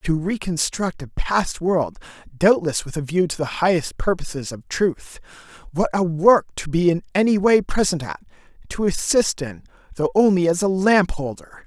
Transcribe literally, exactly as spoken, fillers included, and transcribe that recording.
to reconstruct a past world, doubtless with a view to the highest purposes of truth. What a work to be in any way present at, to assist in, though only as a lamp holder!